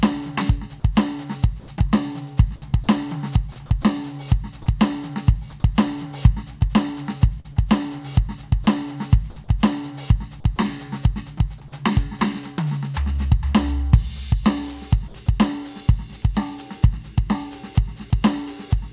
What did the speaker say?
(no speech)